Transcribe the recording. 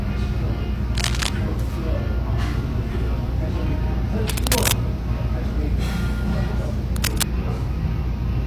(no speech)